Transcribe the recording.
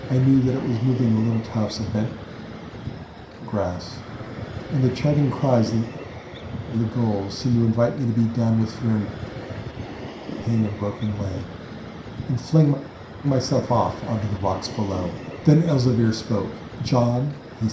I knew that it was moving the little tufts of bent grass, and the chugging cries of the gulls seemed to invite me to be down with fear and pain of broken leg, and fling myself off onto the rocks below. Then Elzevir spoke. "John,"